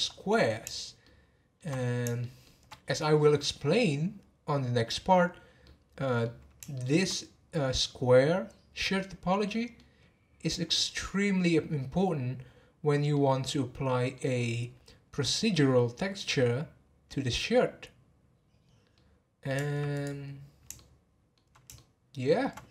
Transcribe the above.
squares. And as I will explain on the next part, this square shared topology is extremely important when you want to apply a procedural texture to the shared. And yeah,